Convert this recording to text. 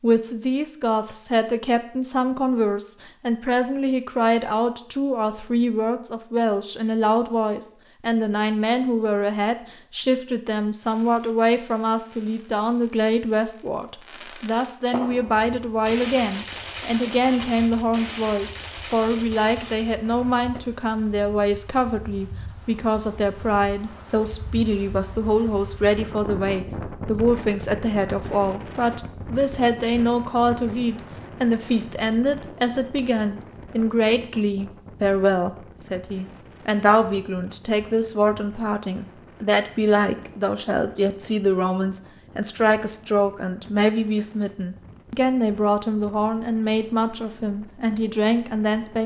With these Goths had the captain some converse, and presently he cried out 2 or 3 words of Welsh in a loud voice, and the 9 men who were ahead shifted them somewhat away from us to lead down the glade westward. Thus then we abided a while again, and again came the horn's voice, for belike they had no mind to come their ways covertly, because of their pride. So speedily was the whole host ready for the way, the Wulfings at the head of all. But this had they no call to heed, and the feast ended as it began, in great glee. "Farewell," said he. "And thou, Wiglund, take this word on parting, that belike thou shalt yet see the Romans, and strike a stroke, and maybe be smitten." Again they brought him the horn, and made much of him, and he drank, and then spake